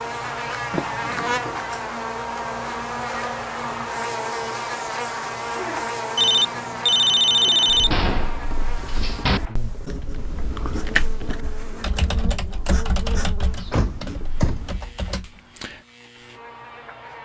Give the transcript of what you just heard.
(no speech)